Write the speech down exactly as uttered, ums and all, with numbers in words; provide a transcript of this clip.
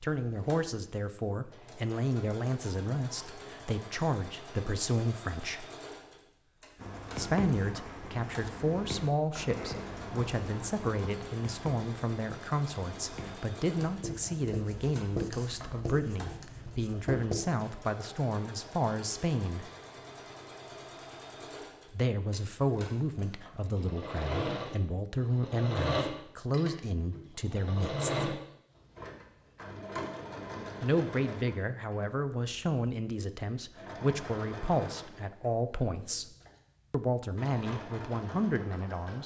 Turning their horses, therefore, and laying their lances in rest, they charged the pursuing French. The Spaniards captured four small ships which had been separated in the storm from their consorts, but did not succeed in regaining the coast of Brittany, being driven south by the storm as far as Spain. There was a forward movement of the little crowd, and Walter and Ralph closed in to their midst. No great vigor, however, was shown in these attempts, which were repulsed at all points. Walter Manny, with one hundred men-at-arms,